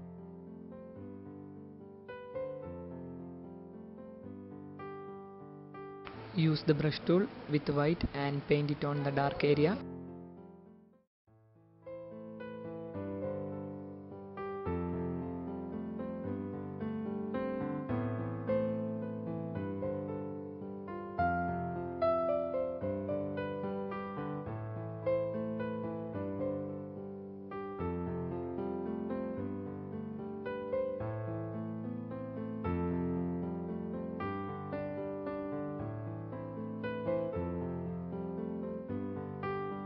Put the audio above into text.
Use the brush tool with white and paint it on the dark area.